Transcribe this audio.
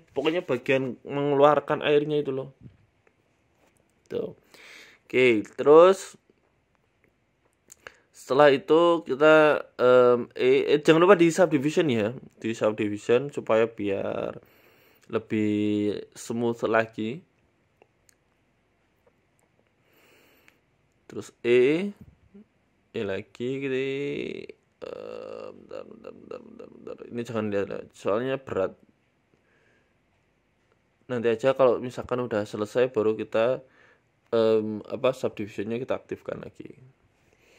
pokoknya bagian mengeluarkan airnya itu loh. Tuh. Oke, terus setelah itu kita jangan lupa di subdivision ya, di subdivision supaya biar lebih smooth lagi. Terus lagi gitu. Bentar. Ini jangan lihat, soalnya berat. Nanti aja kalau misalkan udah selesai baru kita subdivisionnya kita aktifkan lagi.